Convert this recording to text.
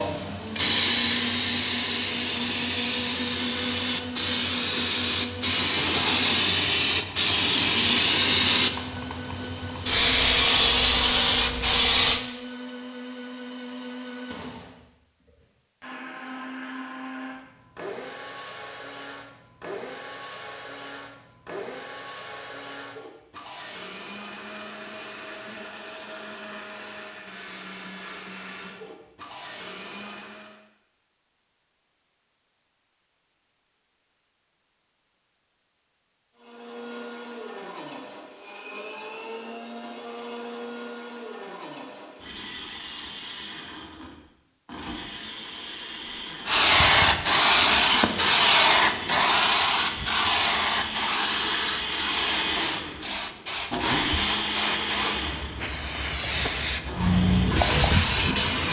(no speech)